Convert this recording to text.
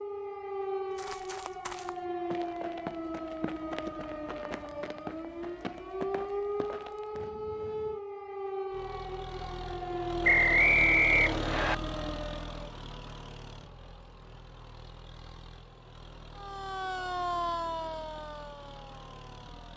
(no speech)